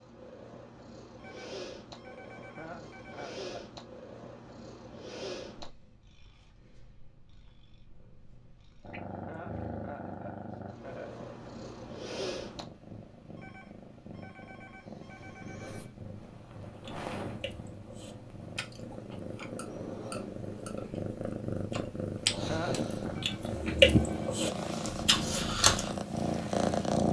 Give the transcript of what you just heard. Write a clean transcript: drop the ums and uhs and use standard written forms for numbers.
(no speech)